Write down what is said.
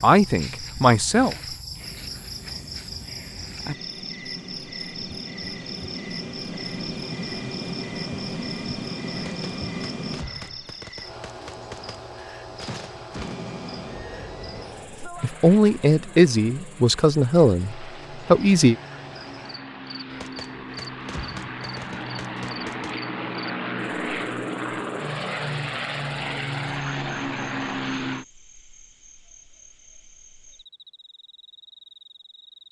I think myself. If only Aunt Izzy was Cousin Helen. How easy.